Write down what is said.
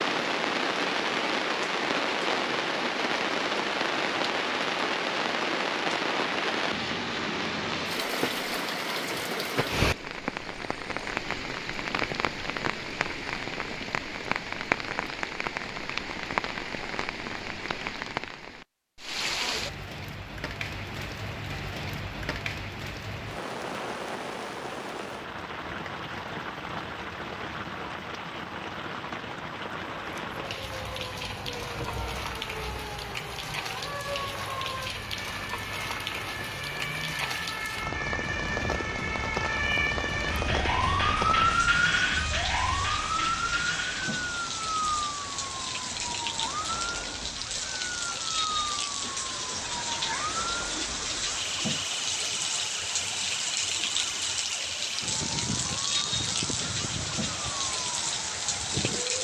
(no speech)